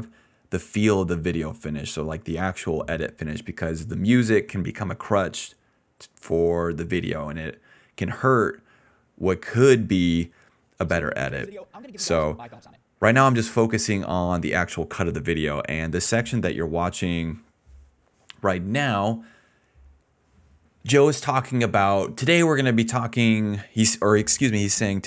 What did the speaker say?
the feel of the video finish, so like the actual edit finish, because the music can become a crutch for the video and it can hurt what could be a better edit. So right now I'm just focusing on the actual cut of the video, and the section that you're watching right now, Joe is talking about, today we're going to be talking, he's saying